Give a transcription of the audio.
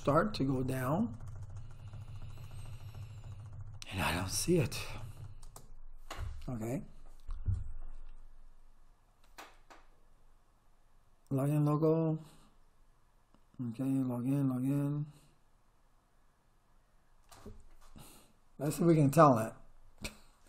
start to go down, and I don't see it. Okay. Login logo. Okay, log in. Let's see if we can tell that.